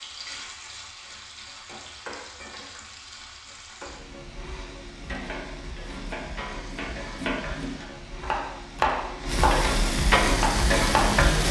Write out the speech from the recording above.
(no speech)